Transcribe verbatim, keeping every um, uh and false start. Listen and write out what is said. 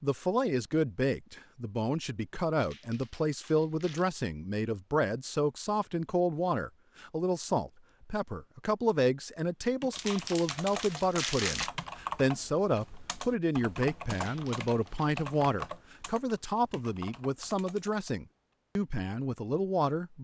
The fillet is good baked. The bone should be cut out and the place filled with a dressing made of bread soaked soft in cold water. A little salt, pepper, a couple of eggs, and a tablespoonful of melted butter put in. Then sew it up, put it in your bake pan with about a pint of water. Cover the top of the meat with some of the dressing. Stew pan with a little water,